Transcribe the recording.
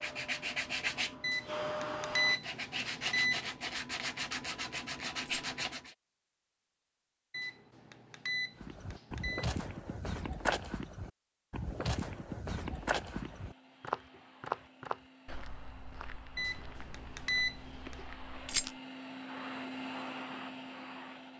(no speech)